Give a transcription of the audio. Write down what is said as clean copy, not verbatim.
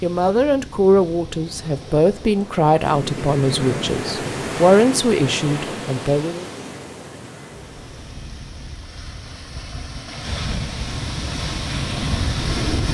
Your mother and Cora Waters have both been cried out upon as witches. Warrants were issued and they were...